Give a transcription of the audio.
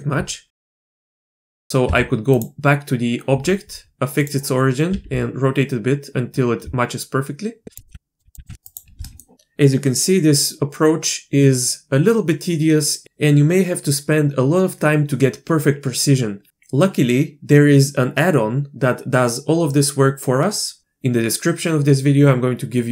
match. So I could go back to the object, affix its origin, and rotate it a bit until it matches perfectly. As you can see, this approach is a little bit tedious, and you may have to spend a lot of time to get perfect precision. Luckily, there is an add-on that does all of this work for us. In the description of this video, I'm going to give you